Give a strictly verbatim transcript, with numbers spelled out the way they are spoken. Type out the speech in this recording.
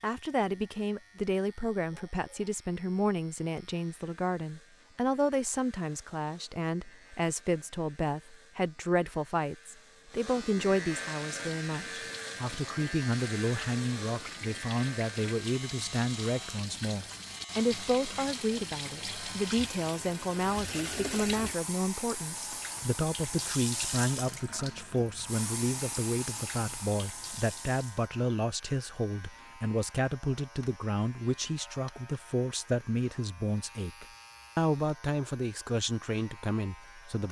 After that, it became the daily program for Patsy to spend her mornings in Aunt Jane's little garden. And although they sometimes clashed and, as Phibbs told Beth, had dreadful fights, they both enjoyed these hours very much. After creeping under the low-hanging rock, they found that they were able to stand erect once more. And if both are agreed about it, the details and formalities become a matter of no importance. The top of the tree sprang up with such force when relieved of the weight of the fat boy that Tad Butler lost his hold and was catapulted to the ground, which he struck with a force that made his bones ache. Now about time for the excursion train to come in, so the